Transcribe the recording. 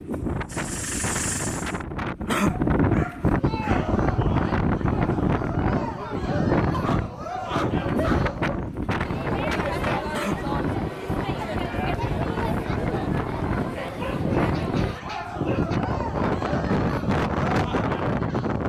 (no speech)